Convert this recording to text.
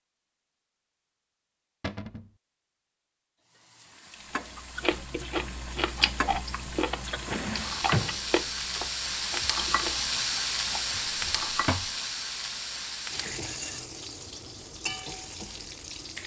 (no speech)